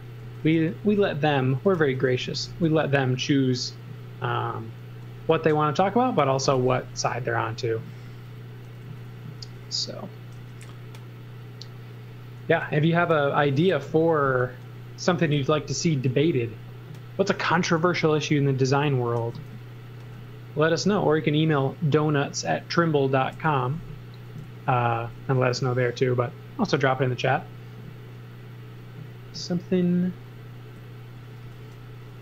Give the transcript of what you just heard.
we let them, we're very gracious, we let them choose what they want to talk about, but also what side they're on too. So yeah, if you have an idea for something you'd like to see debated, what's a controversial issue in the design world, let us know. Or you can email donuts@trimble.com and let us know there too, but also drop it in the chat. Something